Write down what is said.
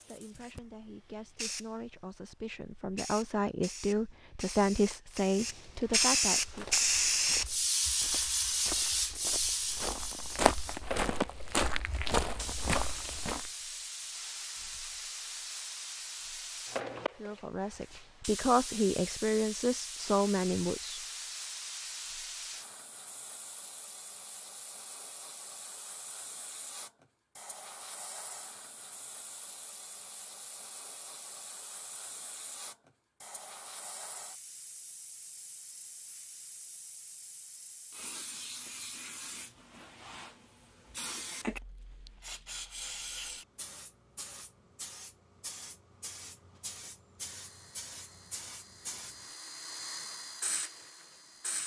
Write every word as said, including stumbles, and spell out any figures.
The impression that he gets his knowledge or suspicion from the outside is due, the scientists say, to the fact that he thoracic, because he experiences so many moods.